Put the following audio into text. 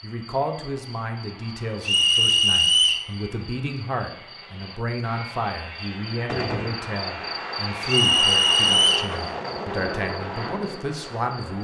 He recalled to his mind the details of the first night, and with a beating heart and a brain on fire, he re-entered the hotel and flew towards Philippe's chamber. D'Artagnan, but what if this rendezvous